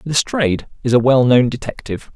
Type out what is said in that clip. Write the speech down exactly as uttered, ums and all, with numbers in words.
Lestrade is a well-known detective.